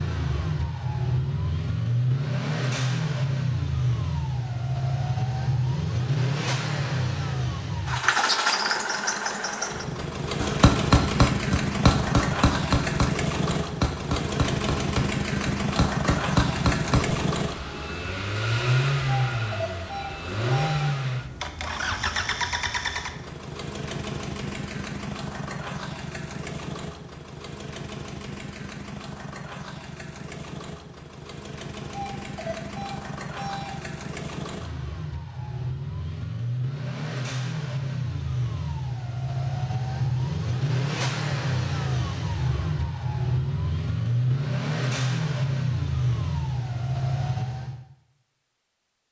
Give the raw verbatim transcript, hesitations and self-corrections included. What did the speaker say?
(no speech)